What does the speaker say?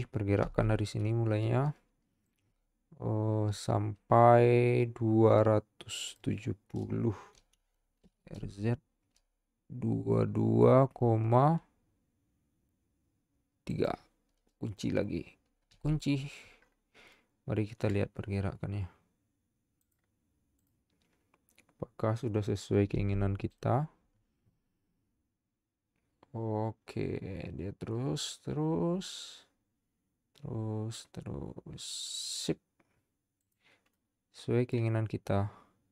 pergerakan dari sini mulainya sampai 270 RZ 22,3. Kunci lagi, kunci. Mari kita lihat pergerakannya, apakah sudah sesuai keinginan kita. Oke, dia terus sip, sesuai keinginan kita.